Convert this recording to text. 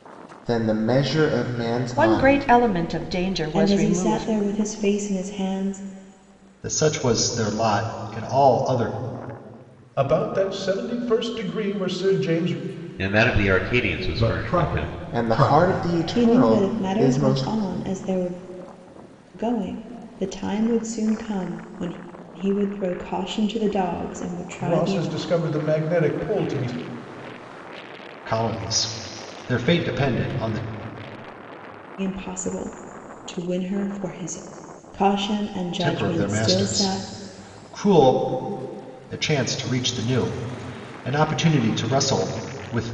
Then the measure of man's mind. One great element of danger was removed. And as he sat there with his face in his hands, that such was their lot in all other. About that 71st degree where Sir James. And that of the Arcadians was very proper. And the heart of the Eternal is most on as they were going. The time would soon come when he would throw caution to the dogs and would try. Ross has discovered the magnetic pole to be colonies. Their fate depended on the impossible to win her for his caution and judgment. Their masters. Cruel, a chance to reach the new, an opportunity to wrestle